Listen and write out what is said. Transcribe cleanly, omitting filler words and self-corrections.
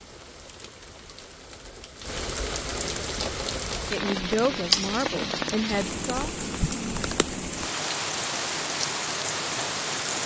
It was built of marble and had soft